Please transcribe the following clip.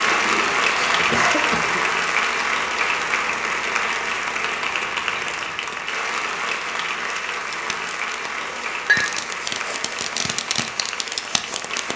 (no speech)